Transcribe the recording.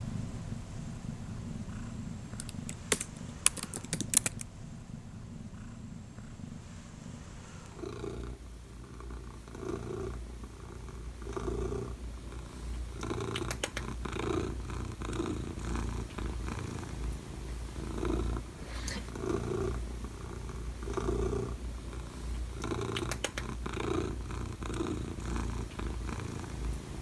(no speech)